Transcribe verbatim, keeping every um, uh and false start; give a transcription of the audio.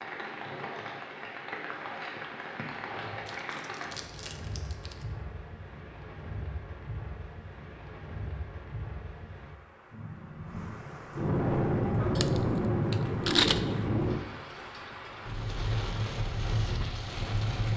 (no speech)